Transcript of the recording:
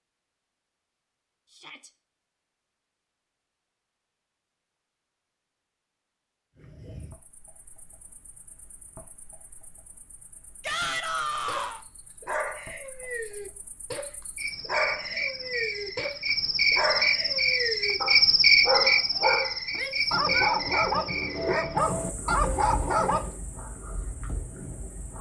Shit!